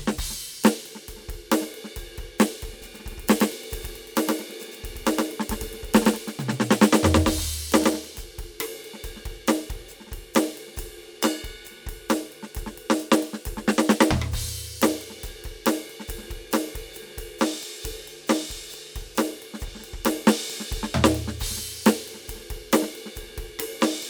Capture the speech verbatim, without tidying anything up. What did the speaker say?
(no speech)